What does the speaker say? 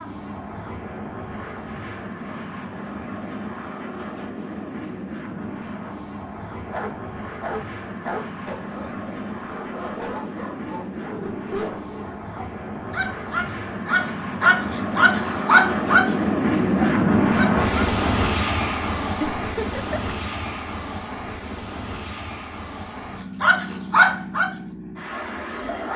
(no speech)